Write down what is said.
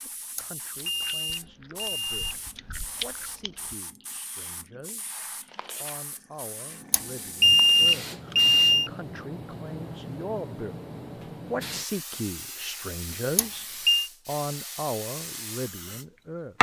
country claims your bit. What seek ye, strangers, on our Libyan earth? Country claims your birth. What seek ye, strangers, on our Libyan earth?